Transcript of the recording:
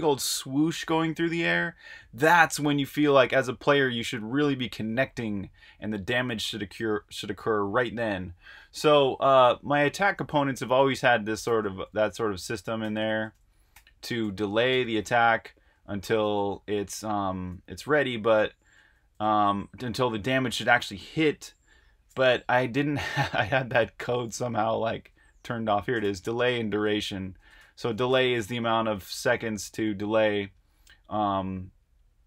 old swoosh going through the air, that's when you feel like as a player you should really be connecting and the damage should occur right then. So my attack components have always had this sort of system in there to delay the attack until it's ready, but until the damage should actually hit. But I had that code somehow like turned off. Here it is, delay and duration. So delay is the amount of seconds to delay